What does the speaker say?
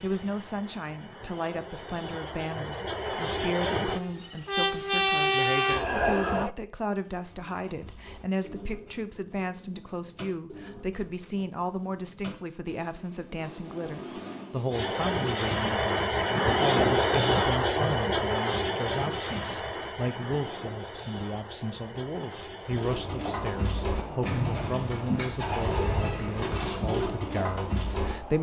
There was no sunshine to light up the splendor of banners and spears and plumes and silken surcoats. There was no thick cloud of dust to hide it, and as the picked troops advanced into close view, they could be seen all the more distinctly for the absence of dancing glitter. The whole family was moving, all with discipline silent in the master's absence. Like wolf walks in the absence of the wolf, he rushed upstairs, hoping that from the windows above it might be able to call to the guards. They